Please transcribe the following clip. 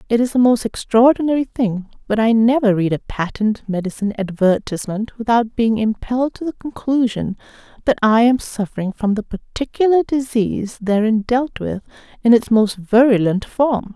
It is the most extraordinary thing, but I never read a patent medicine advertisement without being impelled to the conclusion that I am suffering from the particular disease therein dealt with in its most virulent form.